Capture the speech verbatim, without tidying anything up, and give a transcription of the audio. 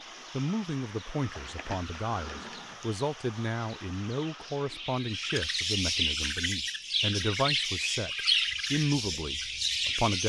The moving of the pointers upon the dials resulted now in no corresponding shift of the mechanism beneath, and the device was set, immovably, upon a